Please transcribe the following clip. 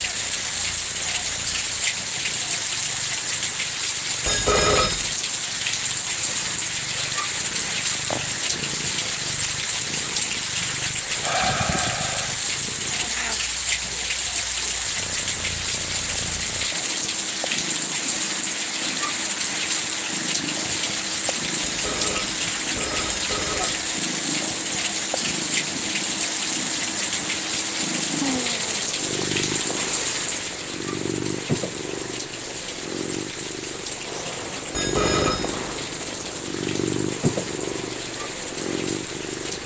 (no speech)